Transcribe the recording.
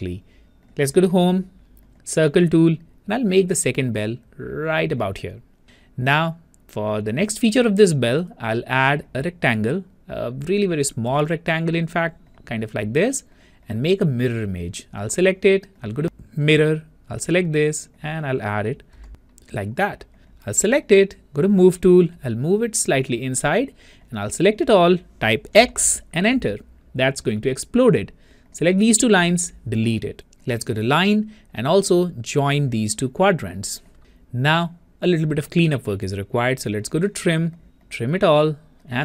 quickly. Let's go to home, circle tool, and I'll make the second bell right about here. Now for the next feature of this bell, I'll add a rectangle, a really very small rectangle in fact, kind of like this, and make a mirror image. I'll select it, I'll go to mirror, I'll select this and I'll add it like that. I'll select it, go to move tool, I'll move it slightly inside and I'll select it all, type X and enter. That's going to explode it. Select these two lines, delete it. Let's go to line and also join these two quadrants. Now a little bit of cleanup work is required. So let's go to trim it all